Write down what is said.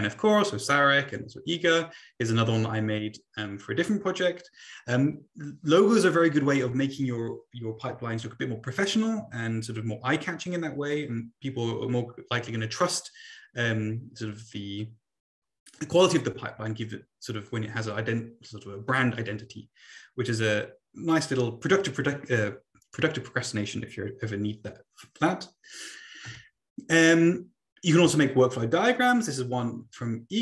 of course, with Sarek and also Iga is another one that I made for a different project. Logos are a very good way of making your pipelines look a bit more professional and sort of more eye-catching in that way, and people are more likely going to trust sort of the quality of the pipeline, give it sort of when it has sort of a brand identity, which is a nice little productive procrastination if you ever need that for that. You can also make workflow diagrams. This is one from